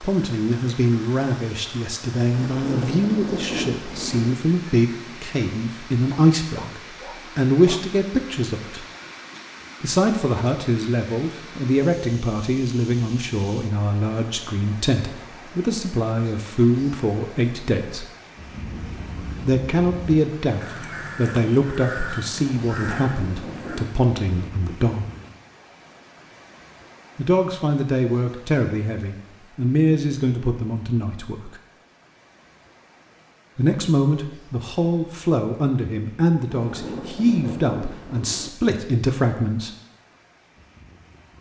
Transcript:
Ponting has been ravished yesterday by a view of the ship seen from a big cave in an iceberg, and wished to get pictures of it. The site for the hut is levelled, and the erecting party is living on shore in our large green tent, with a supply of food for 8 days. There cannot be a doubt that they looked up to see what had happened to Ponting and the dog. The dogs find the day work terribly heavy, and Mears is going to put them on to night work. The next moment, the whole floe under him and the dogs heaved up and split into fragments.